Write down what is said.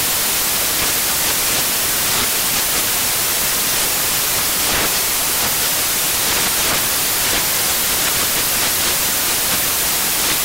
(no speech)